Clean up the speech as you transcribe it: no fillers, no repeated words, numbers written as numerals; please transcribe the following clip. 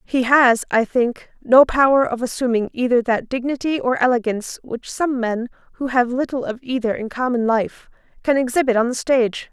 He has, I think, no power of assuming either that dignity or elegance which some men, who have little of either in common life, can exhibit on the stage.